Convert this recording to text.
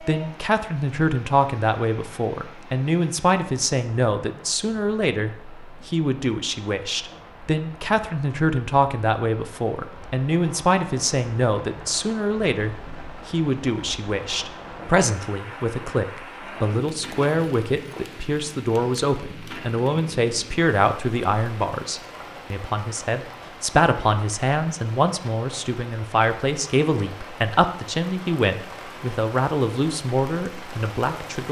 Then Catherine had heard him talking that way before, and knew in spite of his saying no that sooner or later he would do what she wished. Then Catherine had heard him talking that way before, and knew in spite of his saying no that sooner or later he would do what she wished. Presently, with a click, the little square wicket that pierced the door was open, and a woman's face peered out through the iron bars. He upon his head, spat upon his hands, and once more, stooping in the fireplace, gave a leap, and up the chimney he went, with a rattle of loose mortar and a black trickle